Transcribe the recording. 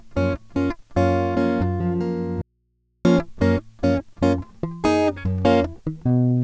(no speech)